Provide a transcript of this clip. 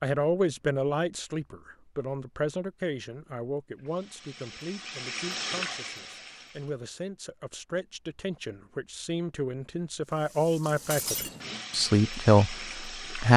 I had always been a light sleeper, but on the present occasion I woke at once to complete and acute consciousness, and with a sense of stretched attention which seemed to intensify all my faculties. Sleep till